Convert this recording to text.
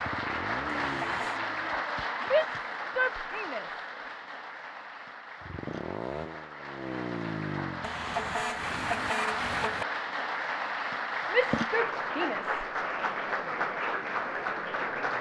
Mr. Penis. Mr. Penis.